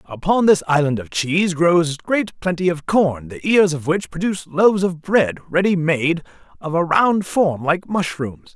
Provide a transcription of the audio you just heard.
Upon this island of cheese grows great plenty of corn, the ears of which produce loaves of bread ready made, of a round form like mushrooms.